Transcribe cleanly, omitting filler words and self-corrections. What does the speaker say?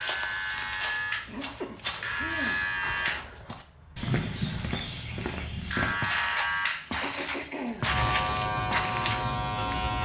(no speech)